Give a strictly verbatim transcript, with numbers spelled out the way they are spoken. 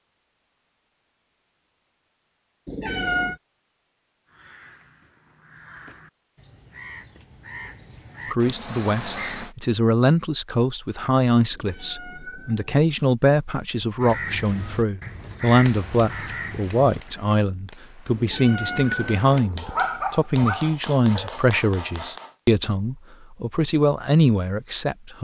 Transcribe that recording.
Cruise to the west, it is a relentless coast with high ice cliffs and occasional bare patches of rock showing through. The land of Black, or White, Island could be seen distinctly behind, topping the huge lines of pressure ridges. Beatongue, or pretty well anywhere except